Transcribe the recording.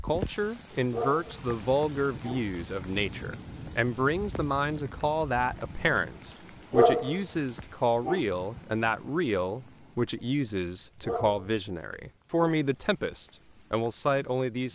Culture inverts the vulgar views of nature and brings the mind to call that apparent, which it uses to call real, and that real, which it uses to call visionary. For me, the Tempest, and will cite only these